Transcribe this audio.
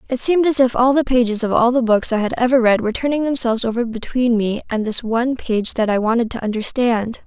It seemed as if all the pages of all the books I had ever read were turning themselves over between me and this one page that I wanted to understand.